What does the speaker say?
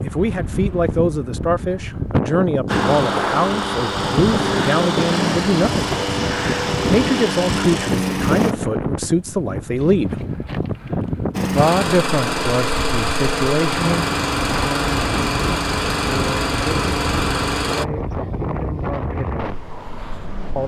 If we had feet like those of the starfish, a journey up the wall of the house, over the roof, and down again would be nothing to us. Nature gives all creatures the kind of foot which suits the life they lead. Far different was the situation.